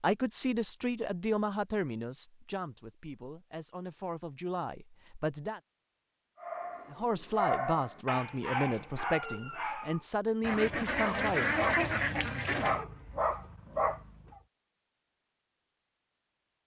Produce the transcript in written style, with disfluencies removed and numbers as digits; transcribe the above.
I could see the street at the Omaha terminus jammed with people as on the 4th of July, but that a horsefly buzzed round me a minute prospecting, and suddenly made his come flying.